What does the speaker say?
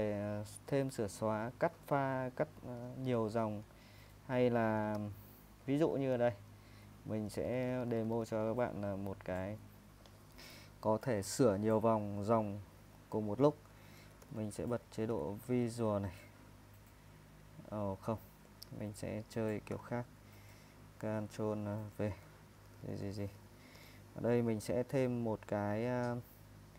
thêm sửa xóa, cắt pha, cắt nhiều dòng, hay là ví dụ như ở đây mình sẽ demo cho các bạn là một cái có thể sửa nhiều vòng dòng cùng một lúc. Mình sẽ bật chế độ visual này. Không, mình sẽ chơi kiểu khác. Ctrl V. Ở đây mình sẽ thêm một cái